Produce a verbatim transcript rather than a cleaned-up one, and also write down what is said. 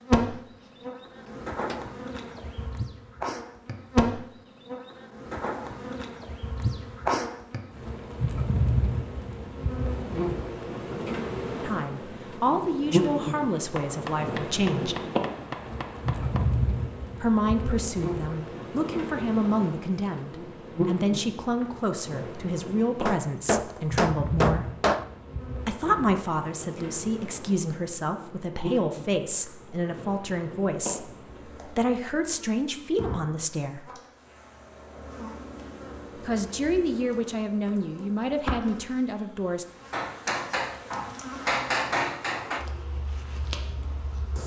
Time, all the usual harmless ways of life were changed. Her mind pursued them, looking for him among the condemned, and then she clung closer to his real presence and trembled more. "I thought my father," said Lucy, excusing herself with a pale face and in a faltering voice, "that I heard strange feet upon the stair." "'Cause during the year which I have known you, you might have had me turned out of doors